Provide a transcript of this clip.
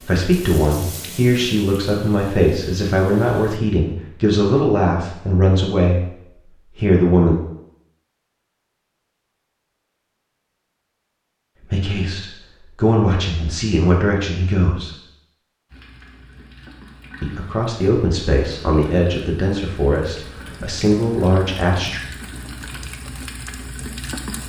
If I speak to one, he or she looks up in my face as if I were not worth heeding, gives a little laugh, and runs away. Hear the woman. Make haste. Go and watch him and see in what direction he goes. Across the open space, on the edge of the denser forest, a single large ash tree